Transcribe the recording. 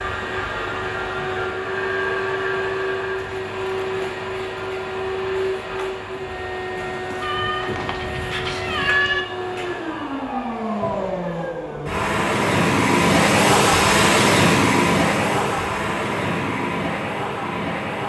(no speech)